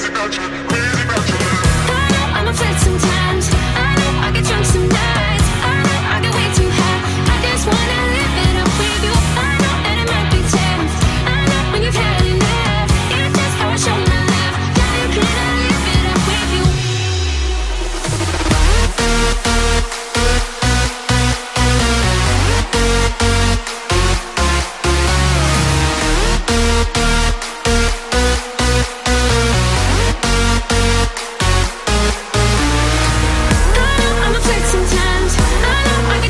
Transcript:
I'm afraid sometimes. I know I get drunk some nights. I know I get way too high. I just wanna live it up with you. I know that it might be tense. I know when you've had enough. It's just how I show my love. Now can I live it up with you? I'm afraid sometimes. I know I get